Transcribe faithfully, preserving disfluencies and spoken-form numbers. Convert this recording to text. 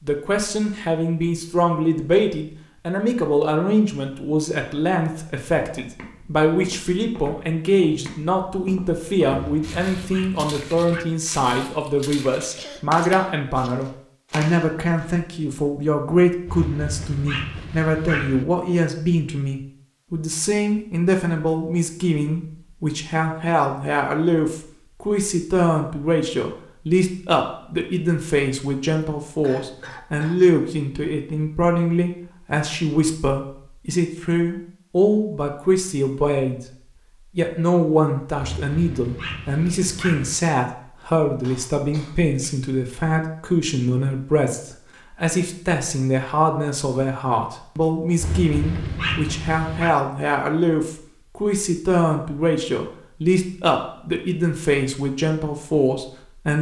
The question having been strongly debated, an amicable arrangement was at length effected, by which Filippo engaged not to interfere with anything on the Florentine side of the rivers Magra and Panaro. I never can thank you for your great goodness to me, never tell you what he has been to me. With the same indefinable misgiving which had held her aloof, Crissy turned to Rachel, lifted up the hidden face with gentle force, and looked into it imploringly as she whispered, "Is it true?" All but Crissy obeyed. Yet no one touched a needle, and Missus King sat hurriedly stabbing pins into the fat cushion on her breast, as if testing the hardness of her heart. But misgiving, which had held her aloof, Crissy turned to Rachel, lifted up the hidden face with gentle force,